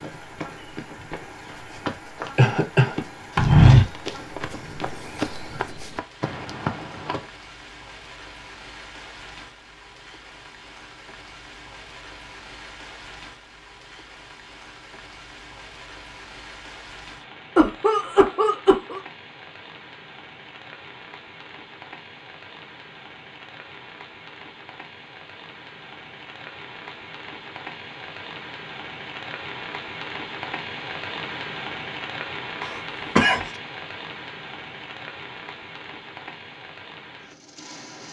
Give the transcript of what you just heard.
(no speech)